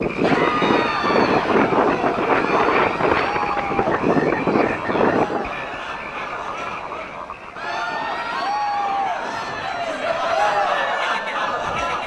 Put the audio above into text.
(no speech)